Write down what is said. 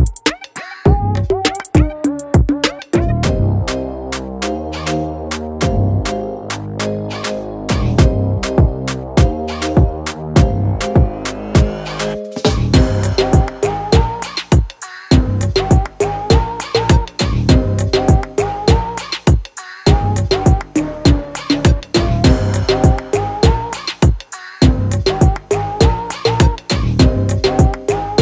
(no speech)